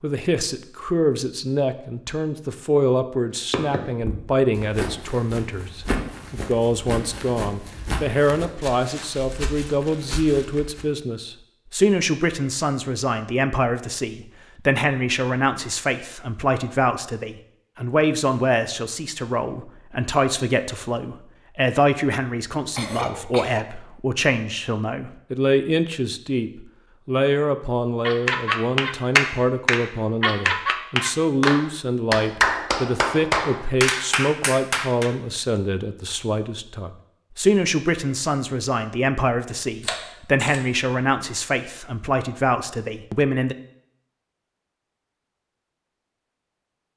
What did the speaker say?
With a hiss, it curves its neck and turns the foil upwards, snapping and biting at its tormentors. The gall's once gone. The heron applies itself with redoubled zeal to its business. Sooner shall Britain's sons resign the empire of the sea, than Henry shall renounce his faith and plighted vows to thee. And waves on wares shall cease to roll, and tides forget to flow, ere thy true Henry's constant love, or ebb, or change shall know. It lay inches deep, layer upon layer of one tiny particle upon another, and so loose and light that a thick, opaque, smoke-like column ascended at the slightest tug. Sooner shall Britain's sons resign the empire of the sea, than Henry shall renounce his faith and plighted vows to thee. Women in the